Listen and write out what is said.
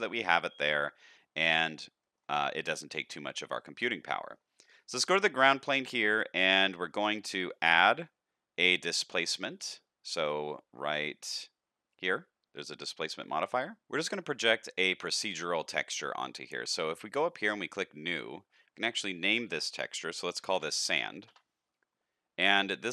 that we have it there, and it doesn't take too much of our computing power. So let's go to the ground plane here, and we're going to add a displacement. So right here, there's a displacement modifier. We're just going to project a procedural texture onto here. So if we go up here and we click New, we can actually name this texture. So let's call this Sand. And this